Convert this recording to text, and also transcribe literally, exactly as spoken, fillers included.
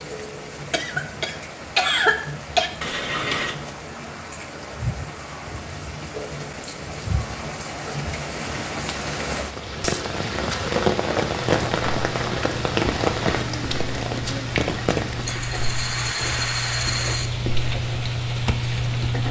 (no speech)